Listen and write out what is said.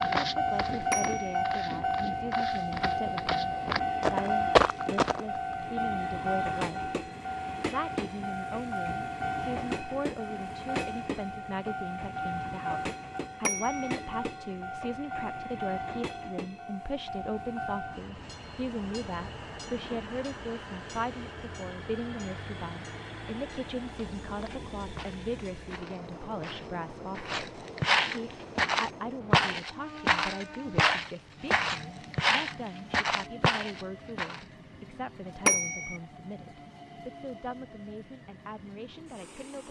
After working every day after that, he Susan came in to sit with him, silent, listless, seemingly devoid of life. That evening in her own room, Susan pored over the 2 inexpensive magazines that came to the house. At 2:01, Susan crept to the door of Keith's room and pushed it open softly. Susan knew that, for she had heard his voicemail 5 minutes before, bidding the nurse goodbye. In the kitchen, Susan caught up a cloth and vigorously began to polish a brass faucet. Keith, I don't want you to talk to me, but I do wish you'd just speak to me. That done, she copied the letter word for word, except for the title of the poem submitted, but so dumb with amazement and admiration that I couldn't open